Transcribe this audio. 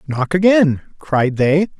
"Knock again," cried they.